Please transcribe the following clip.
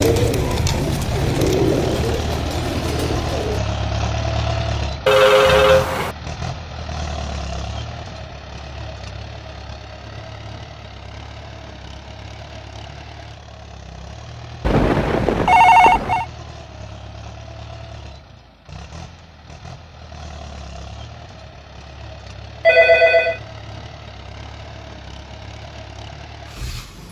(no speech)